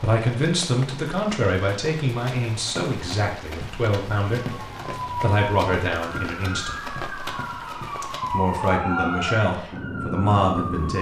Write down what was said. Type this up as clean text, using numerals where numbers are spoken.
But I convinced them to the contrary by taking my aim so exactly with a 12-pounder that I brought her down in an instant. More frightened than Michelle, for the mob had been taken.